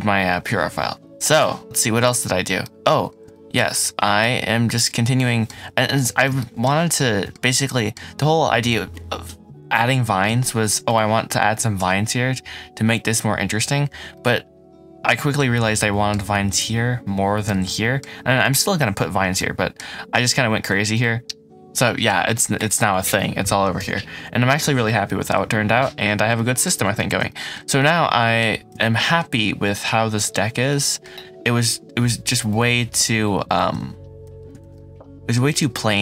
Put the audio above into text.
my Pura file. So let's see, what else did I do? Oh, yes, I am just continuing, and I wanted to basically, the whole idea of adding vines was, oh, I want to add some vines here to make this more interesting, but I quickly realized I wanted vines here more than here, and I'm still gonna put vines here, but I just kind of went crazy here. So yeah, it's now a thing. It's all over here, and I'm actually really happy with how it turned out, and I have a good system, I think, going. So now I am happy with how this deck is. It was just way too plain.